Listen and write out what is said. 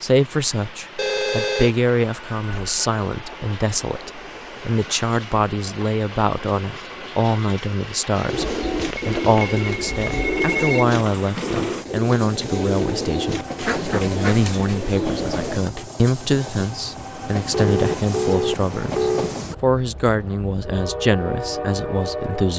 Save for such, that big area of common was silent and desolate, and the charred bodies lay about on it all night under the stars, and all the next day. After a while I left them, and went on to the railway station, getting as many morning papers as I could. Came up to the fence, and extended a handful of strawberries, for his gardening was as generous as it was enthusiastic.